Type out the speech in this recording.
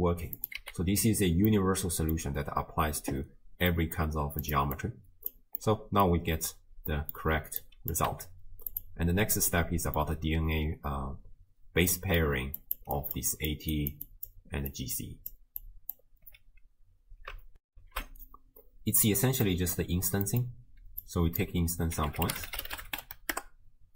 working. So this is a universal solution that applies to every kind of geometry. So now we get the correct result. And the next step is about the DNA base pairing of this AT and GC. It's essentially just the instancing. So we take instance on points.